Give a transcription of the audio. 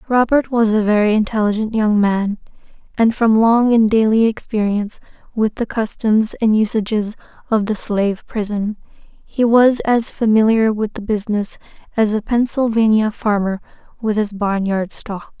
Robert was a very intelligent young man, and from long and daily experience with the customs and usages of the slave prison, he was as familiar with the business as a Pennsylvania farmer with his barnyard stock.